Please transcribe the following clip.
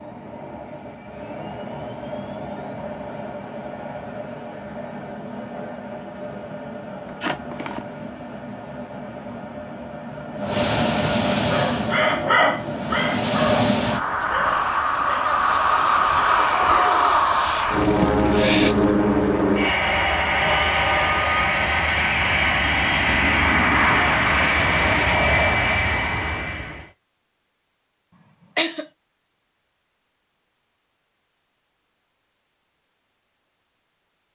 (no speech)